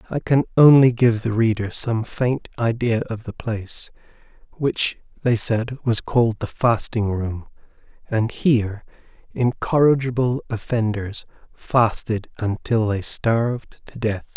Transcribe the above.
I can only give the reader some faint idea of the place, which, they said, was called the fasting room, and here incorrigible offenders fasted until they starved to death.